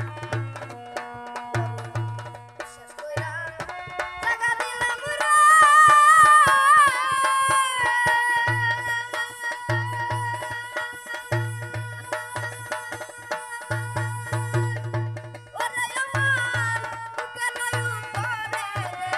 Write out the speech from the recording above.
(no speech)